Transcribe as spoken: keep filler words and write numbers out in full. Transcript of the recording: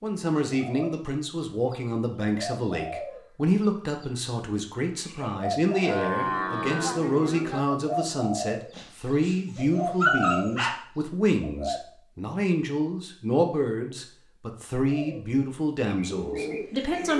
One summer's evening, the prince was walking on the banks of a lake when he looked up and saw to his great surprise, in the air, against the rosy clouds of the sunset, three beautiful beings with wings, not angels nor birds, but three beautiful damsels. Depends on